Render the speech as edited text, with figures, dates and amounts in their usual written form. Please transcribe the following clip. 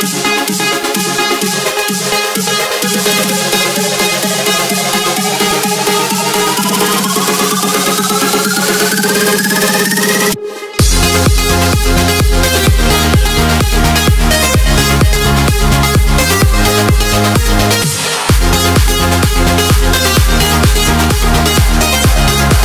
(no speech)